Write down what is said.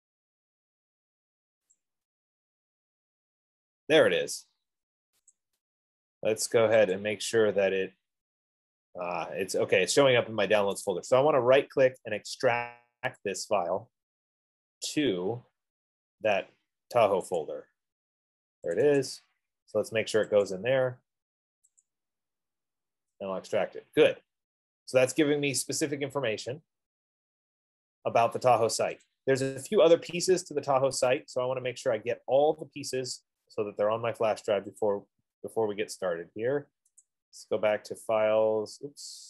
There it is. Let's go ahead and make sure that it's okay. It's showing up in my downloads folder. So I want to right click and extract this file to that Tahoe folder. There it is. So let's make sure it goes in there. And I'll extract it. Good. So that's giving me specific information about the Tahoe site. There's a few other pieces to the Tahoe site. So I want to make sure I get all the pieces so that they're on my flash drive before we get started here. Let's go back to files. Oops.